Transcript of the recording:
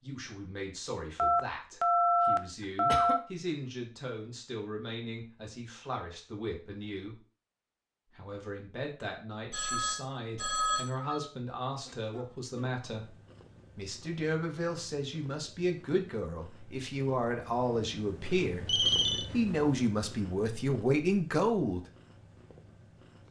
You shall be made sorry for that, he resumed, his injured tone still remaining as he flourished the whip anew. However, in bed that night she sighed, and her husband asked her what was the matter. Mr. d'Urberville says you must be a good girl, if you are at all as you appear. He knows you must be worth your weight in gold.